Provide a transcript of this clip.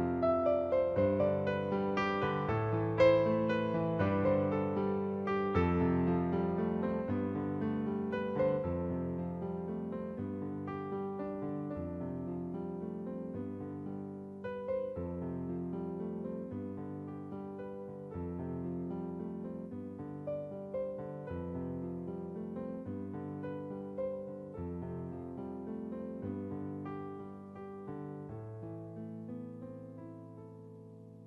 (no speech)